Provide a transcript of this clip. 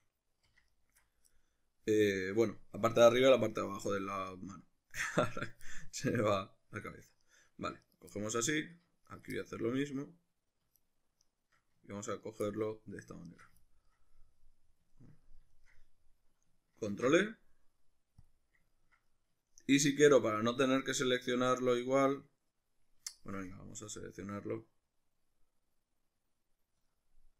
Bueno, la parte de arriba y la parte de abajo de la mano. Se me va la cabeza. Vale, cogemos así. Aquí voy a hacer lo mismo. Y vamos a cogerlo de esta manera. Control E. Y si quiero, para no tener que seleccionarlo igual. Bueno, venga, vamos a seleccionarlo.